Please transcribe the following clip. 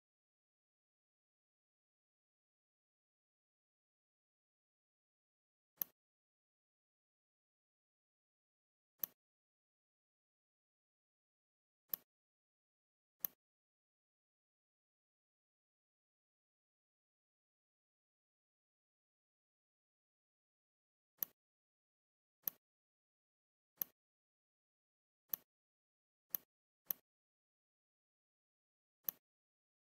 (no speech)